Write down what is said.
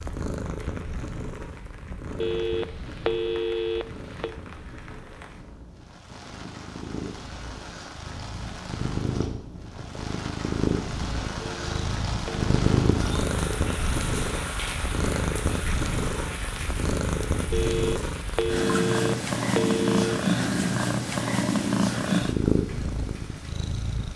(no speech)